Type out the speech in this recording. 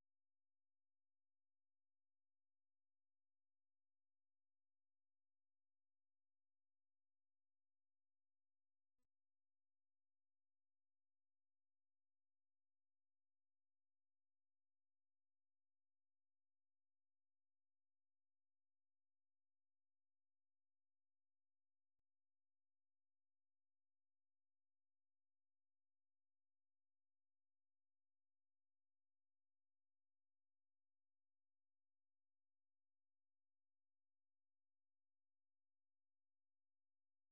(no speech)